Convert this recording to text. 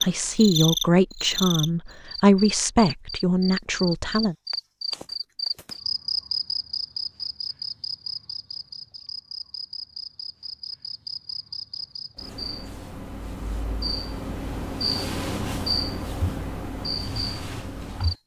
I see your great charm. I respect your natural talent.